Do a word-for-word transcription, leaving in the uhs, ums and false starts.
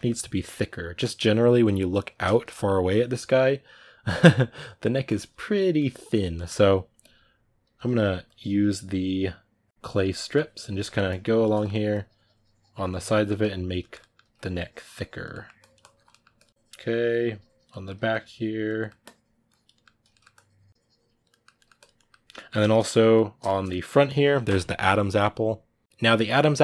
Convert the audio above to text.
needs to be thicker. Just generally when you look out far away at this guy, the neck is pretty thin. So I'm gonna use the clay strips and just kind of go along here on the sides of it and make the neck thicker. Okay, on the back here. And then also on the front here, there's the Adam's apple. Now the Adam's